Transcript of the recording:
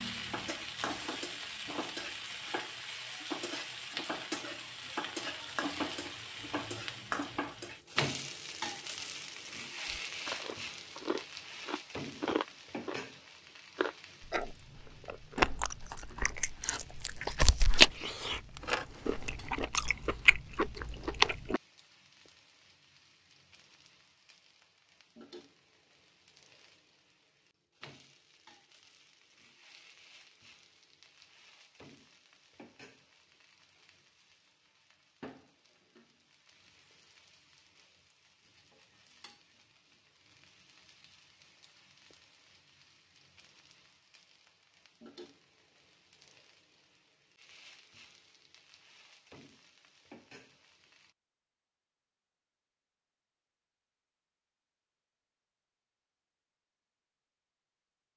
(no speech)